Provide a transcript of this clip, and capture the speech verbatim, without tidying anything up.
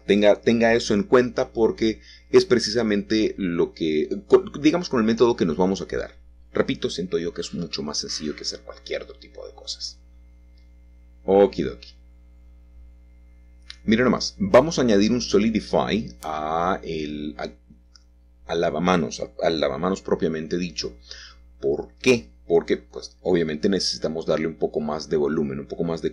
Tenga, tenga eso en cuenta porque es precisamente lo que, digamos, con el método que nos vamos a quedar. Repito, siento yo que es mucho más sencillo que hacer cualquier otro tipo de cosas. Okidoki. Miren nomás, vamos a añadir un Solidify a el, a, al lavamanos, al lavamanos propiamente dicho. ¿Por qué? Porque, pues, obviamente necesitamos darle un poco más de volumen, un poco más de